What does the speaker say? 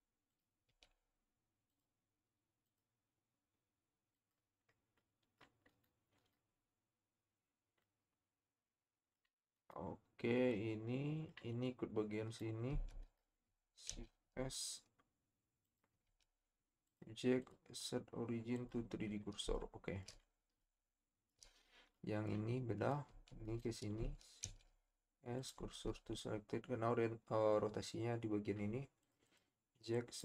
Oke, ini ikut bagian sini. Shift Jack set origin to 3D cursor. Oke. Yang ini beda, ini ke sini. Cursor to selected, karena rotasinya di bagian ini. Jack